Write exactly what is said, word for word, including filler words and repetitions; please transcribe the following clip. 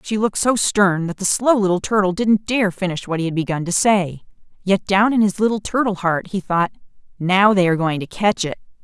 She looked so stern that the slow little turtle didn't dare finish what he had begun to say. Yet down in his little turtle heart he thought, now they are going to catch it.